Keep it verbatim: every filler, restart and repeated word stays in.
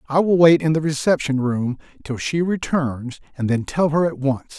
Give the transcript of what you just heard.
I will wait in the reception room till she returns and then tell her at once.